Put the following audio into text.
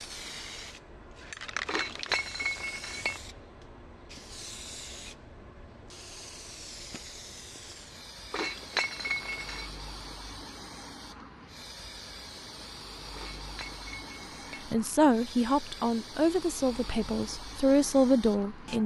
And so he hopped on over the silver pebbles, through a silver door,